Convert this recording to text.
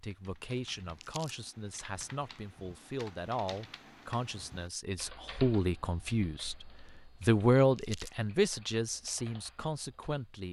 vocation of consciousness has not been fulfilled at all. Consciousness is wholly confused. The world it envisages seems consequently